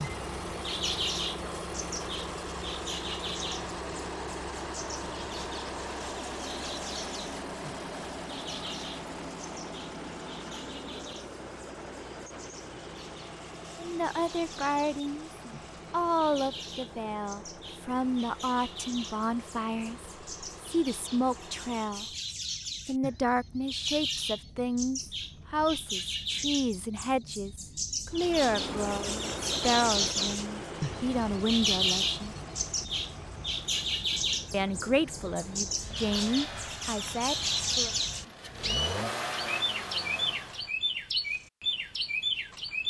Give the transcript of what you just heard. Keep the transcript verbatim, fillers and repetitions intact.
The other gardens, all up the vale, from the autumn bonfires, see the smoke trail. In the darkness, shapes of things, houses, trees, and hedges, clear grow, sparrows wings, beat on a window ledge. I'm grateful of you, Jamie, I said.